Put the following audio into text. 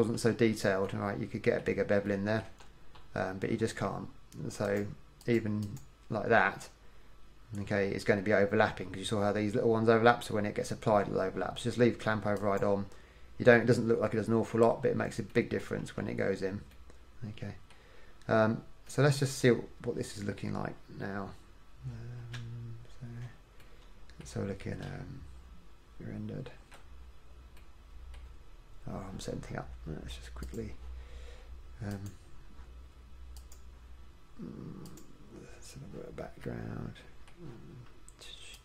wasn't so detailed. Right, you could get a bigger bevel in there, but you just can't. And so even like that, okay, it's going to be overlapping, because you saw how these little ones overlap. So when it gets applied, it overlaps. Just leave clamp override on. It doesn't look like it does an awful lot, but it makes a big difference when it goes in. Okay, so let's just see what this is looking like now. So looking rendered. Oh, I'm setting thing up. Let's just quickly. Let's have a bit of background.